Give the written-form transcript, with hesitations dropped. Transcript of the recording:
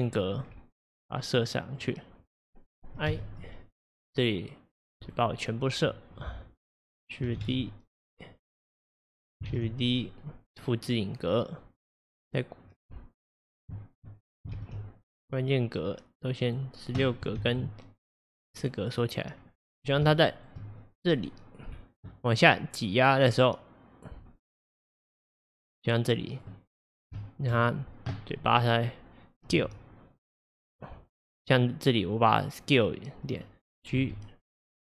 间隔把它设上去。哎，这里就把我全部设 ，Shift D， 复制影格，在关键格都先16格跟4格缩起来，希望它在这里往下挤压的时候，就像这里，让它嘴巴在 Scale， 像这里我把 Scale 点去